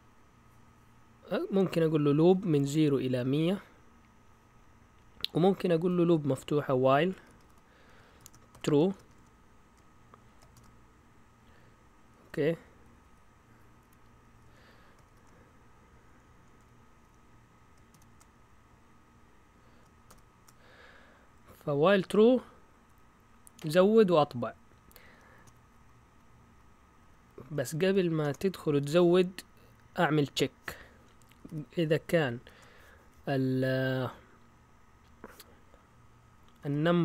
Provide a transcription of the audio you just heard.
ممكن اقول له لوب من 0 الى 100، وممكن اقول له لوب مفتوحة while true. اوكي while true زود واطبع. بس قبل ما تدخل وتزود اعمل تشيك اذا كان النمبر